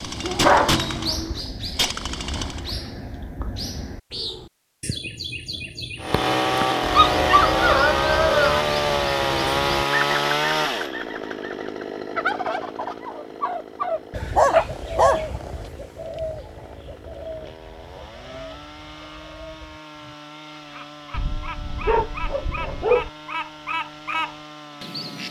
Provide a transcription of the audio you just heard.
(no speech)